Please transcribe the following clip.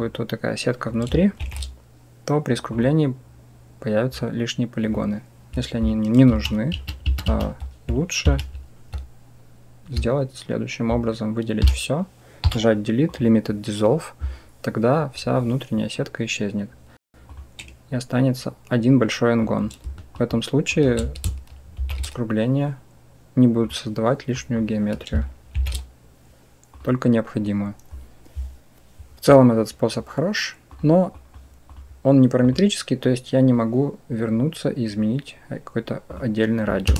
будет вот такая сетка внутри, то при скруглении появятся лишние полигоны. Если они не нужны, лучше сделать следующим образом: выделить все, нажать Delete, Limited Dissolve, тогда вся внутренняя сетка исчезнет. И останется один большой энгон. В этом случае скругления не будут создавать лишнюю геометрию, только необходимую. В целом этот способ хорош, но он не параметрический, то есть я не могу вернуться и изменить какой-то отдельный радиус.